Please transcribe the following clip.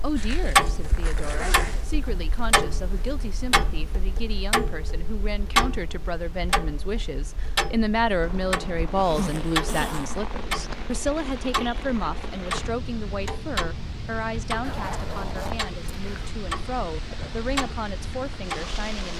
"Oh dear," said Theodora, secretly conscious of a guilty sympathy for the giddy young person who ran counter to Brother Benjamin's wishes in the matter of military balls and blue satin slippers. Priscilla had taken up her muff and was stroking the white fur, her eyes downcast upon her hand as it moved to and fro, the ring upon its forefinger shining in